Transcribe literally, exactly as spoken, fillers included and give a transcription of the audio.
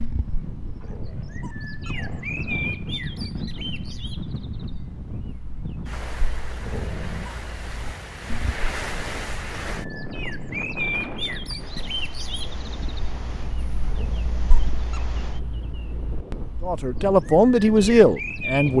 Daughter telephoned that he was ill and would